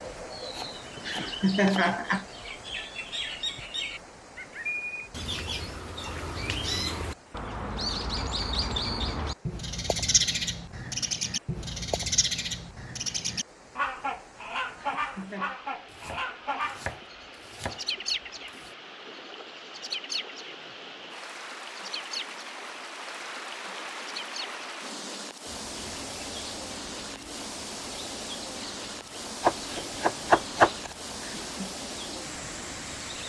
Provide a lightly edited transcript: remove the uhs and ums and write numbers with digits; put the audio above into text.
(no speech)